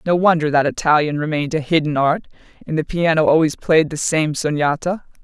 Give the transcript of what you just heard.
No wonder that Italian remained a hidden art, and the piano always played the same sonata.